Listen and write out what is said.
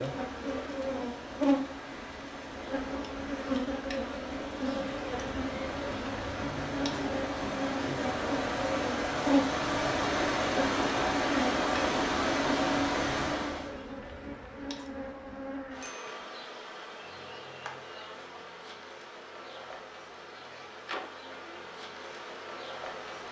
(no speech)